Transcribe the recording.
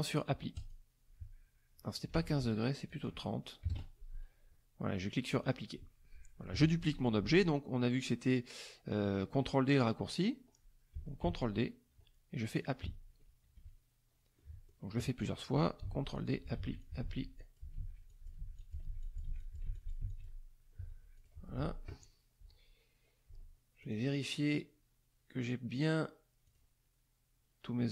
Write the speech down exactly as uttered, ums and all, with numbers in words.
sur appli. Alors c'était pas quinze degrés, c'est plutôt trente. Voilà, je clique sur appliquer. Voilà, je duplique mon objet, donc on a vu que c'était euh, contrôle D le raccourci. contrôle D, et je fais appli. Donc je le fais plusieurs fois, contrôle D, appli, appli. Voilà. Je vais vérifier que j'ai bien tous mes